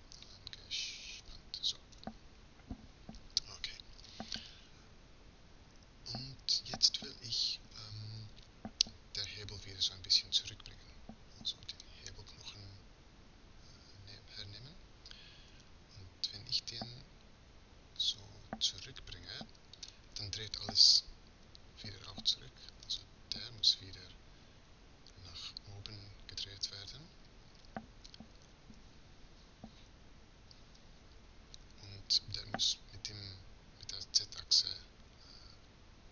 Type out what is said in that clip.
So. Okay. Und jetzt will ich der Hebel wieder so ein bisschen zurückbringen. Also den Hebelknochen hernehmen. Und wenn ich den so zurückbringe, dann dreht alles wieder auch zurück. Also der muss wieder nach oben gedreht werden. Und der muss mit der Z-Achse